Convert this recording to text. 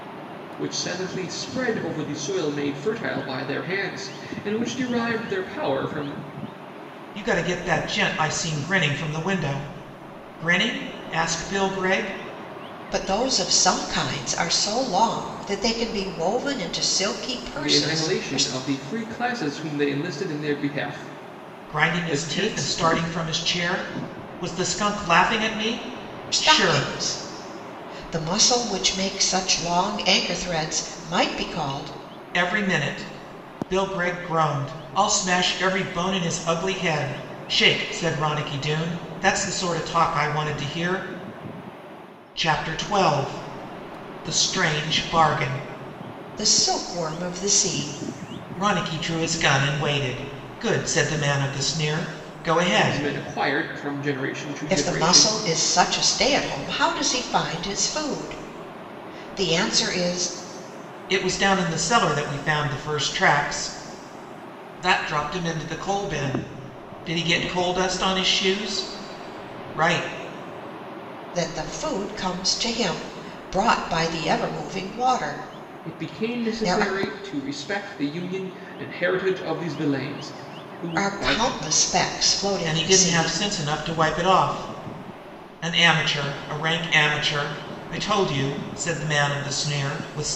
which silently spread over the soil made fertile by their hands, and which derived their power from... You gotta get that gent I seen grinning from the window. Grinning? Asked Bill Gregg. But those of some kinds are so long that they can be woven into silky purses. The annihilation of the free classes whom they enlisted in their behalf. Grinding his teeth and starting from his chair? Was the skunk laughing at me? Stockings. Sure. The muscle which makes such long anchor threads might be called... Every minute. Bill Gregg groaned. I'll smash every bone in his ugly head. Shake, said Ronicky Doon. That's the sort of talk I wanted to hear. Chapter 12. The Strange Bargain. The silkworm of the sea. Ronicky drew his gun and waited. Good, said the man of the sneer. Go ahead. Has been acquired from generation to generation. If the muscle is such a stay-at-home, how does he find his food? The answer is... It was down in the cellar that we found the first tracks. That dropped him into the coal bin. Did he get coal dust on his shoes? Right. That the food comes to him, brought by the ever-moving water. It became necessary to respect the union and heritage of these villains. Are countless specks floating. And he didn't have sense enough to wipe it off. An amateur, a rank amateur. I told you, said the man of the sneer, with